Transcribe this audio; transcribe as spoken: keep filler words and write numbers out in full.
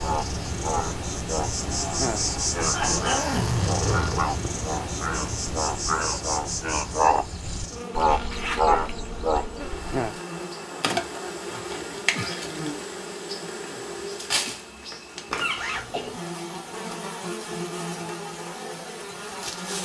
(no speech)